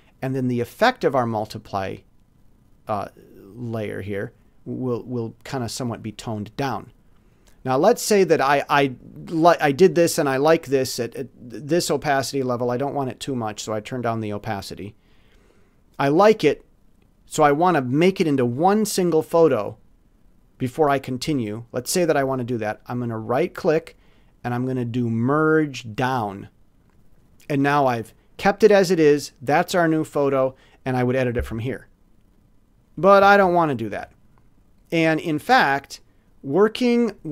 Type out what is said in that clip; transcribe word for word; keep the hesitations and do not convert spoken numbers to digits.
And then the effect of our multiply uh, layer here will, will kind of somewhat be toned down. Now, let's say that I, I, I did this and I like this at, at this opacity level. I don't want it too much, so I turn down the opacity. I like it, so I want to make it into one single photo before I continue. Let's say that I want to do that. I'm going to right-click, and I'm going to do Merge Down. And now I've kept it as it is. That's our new photo, and I would edit it from here. But I don't want to do that. And in fact, working